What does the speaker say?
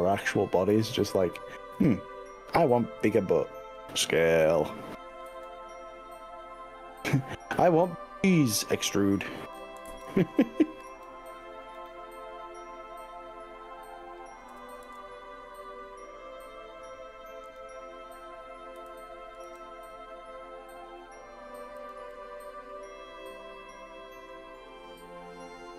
Our actual bodies, just like, I want bigger butt. Scale. I want these. Extrude.